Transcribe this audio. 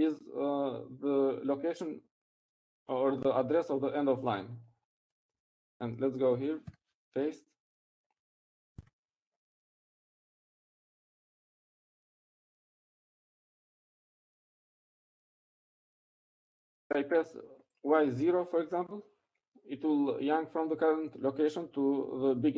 is the location or the address of the end of line. And let's go here, paste. I pass Y0, for example, it will yank from the current location to the beginning.